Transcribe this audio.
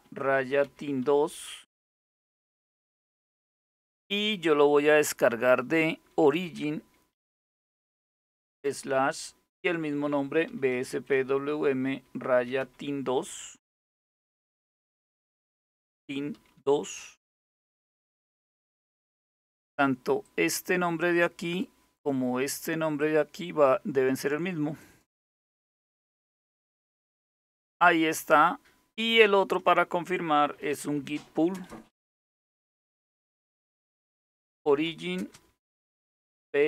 raya tin2 y yo lo voy a descargar de origin / y el mismo nombre bspwm raya tin2 tanto este nombre de aquí como este nombre de aquí deben ser el mismo. Ahí está. Y el otro para confirmar es un git pull origin